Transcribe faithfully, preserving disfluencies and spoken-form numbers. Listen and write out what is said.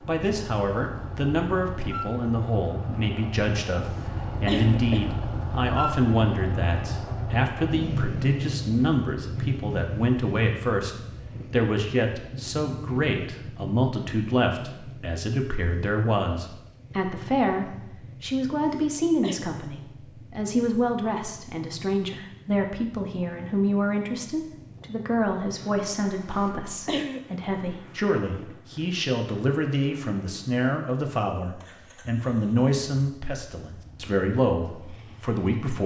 By this, however, the number of people in the whole may be judged of; and indeed I often wondered that, after the prodigious numbers of people that went away at first, there was yet so great a multitude left, as it appeared there was. At the fair she was glad to be seen in his company, as he was well dressed and a stranger. "There are people here in whom you are interested?" To the girl his voice sounded pompous and heavy. "Surely he shall deliver thee from the snare of the fowler, and from the noisome pestilence." Very low, for the week before